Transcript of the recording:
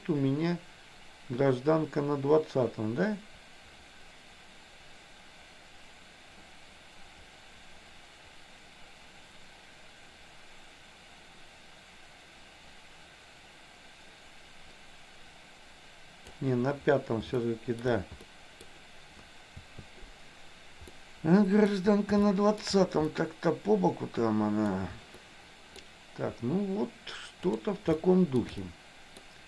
У меня гражданка на 20-м, да? Не, на 5-м все-таки, да. А гражданка на 20-м, так-то по боку там она. Так, ну вот что-то в таком духе.